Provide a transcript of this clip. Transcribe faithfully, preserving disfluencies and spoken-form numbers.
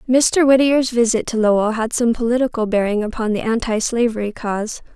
Mister Whittier's visit to Lowell had some political bearing upon the anti-slavery cause.